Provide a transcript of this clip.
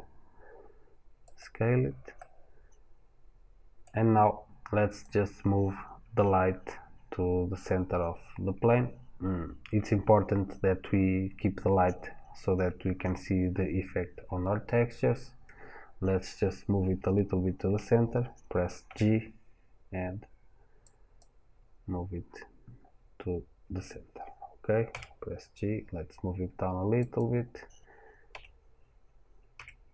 scale it, and now let's just move the light to the center of the plane. It's important that we keep the light so that we can see the effect on our textures. Let's just move it a little bit to the center, press G and move it to the center. Okay, press G, let's move it down a little bit.